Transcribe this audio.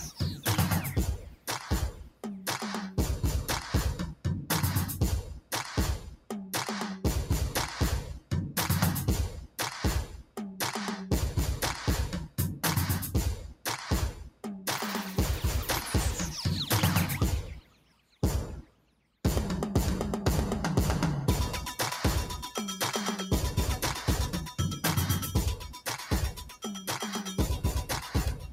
(no speech)